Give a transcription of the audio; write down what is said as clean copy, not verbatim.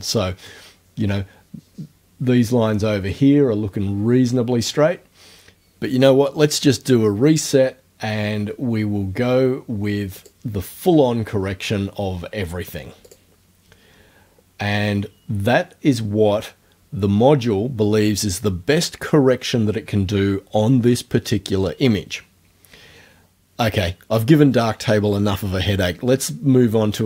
So, you know, these lines over here are looking reasonably straight. But you know what? Let's just do a reset and we will go with the full-on correction of everything. And that is what the module believes is the best correction that it can do on this particular image. Okay, I've given Darktable enough of a headache. Let's move on to